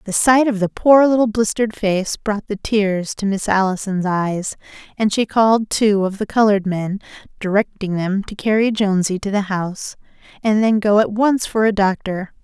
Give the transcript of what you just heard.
The sight of the poor little blistered face brought the tears to Miss Allison's eyes, and she called 2 of the colored men, directing them to carry Jonesy to the house, and then go at once for a doctor.